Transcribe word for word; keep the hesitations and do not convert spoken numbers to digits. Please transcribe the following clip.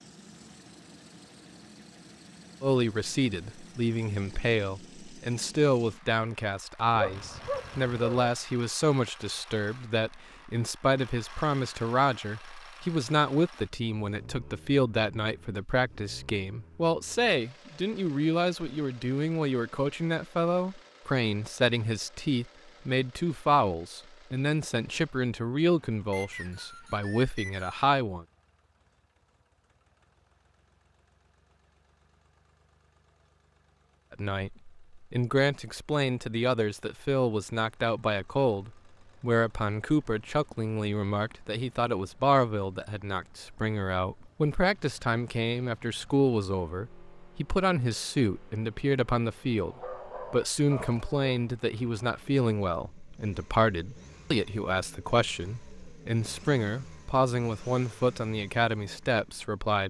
slowly receded, leaving him pale, and still with downcast eyes. Nevertheless, he was so much disturbed that, in spite of his promise to Roger, he was not with the team when it took the field that night for the practice game. "Well, say, didn't you realize what you were doing while you were coaching that fellow?" Crane, setting his teeth, made two fouls, and then sent Chipper into real convulsions by whiffing at a high one. That night, and Grant explained to the others that Phil was knocked out by a cold, whereupon Cooper chucklingly remarked that he thought it was Barville that had knocked Springer out. When practice time came after school was over, he put on his suit and appeared upon the field, but soon complained that he was not feeling well, and departed. Elliot, who asked the question, and Springer, pausing with one foot on the academy steps, replied,